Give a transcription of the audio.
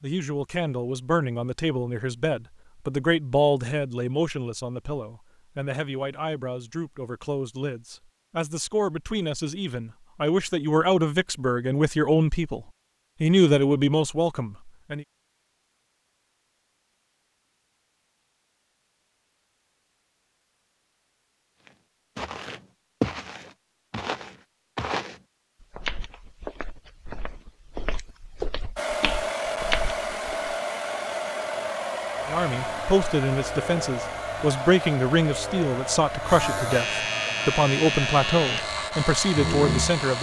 The usual candle was burning on the table near his bed, but the great bald head lay motionless on the pillow, and the heavy white eyebrows drooped over closed lids. "As the score between us is even, I wish that you were out of Vicksburg and with your own people." He knew that it would be most welcome, and the army, posted in its defenses, was breaking the ring of steel that sought to crush it to death upon the open plateau, and proceeded toward the center of the